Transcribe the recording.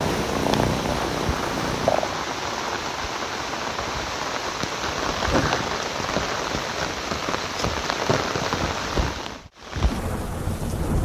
(no speech)